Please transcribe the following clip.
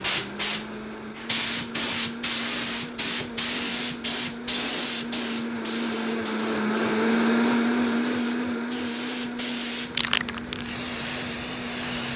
(no speech)